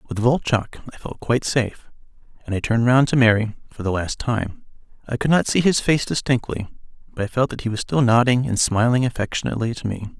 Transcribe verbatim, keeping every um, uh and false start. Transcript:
With Volchok, I felt quite safe, and I turned round to Mary for the last time. I could not see his face distinctly, but I felt that he was still nodding and smiling affectionately to me.